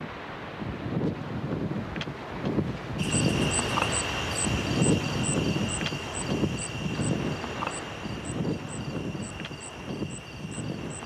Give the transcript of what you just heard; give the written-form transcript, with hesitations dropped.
(no speech)